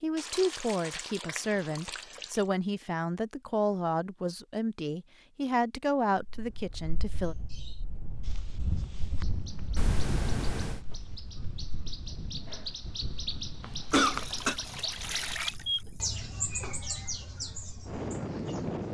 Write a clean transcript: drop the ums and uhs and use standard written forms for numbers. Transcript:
He was too poor to keep a servant, so when he found that the coal hod was empty, he had to go out to the kitchen to fill it.